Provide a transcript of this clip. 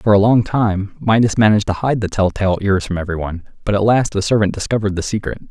For a long time, Midas managed to hide the telltale ears from everyone, but at last the servant discovered the secret.